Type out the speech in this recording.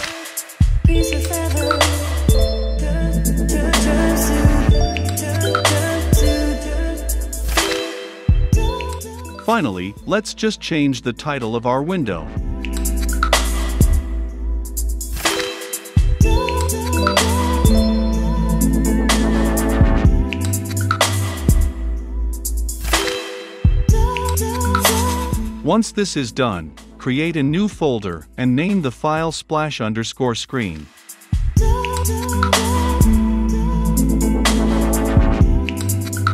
Finally, let's just change the title of our window. Once this is done, create a new folder and name the file splash_screen.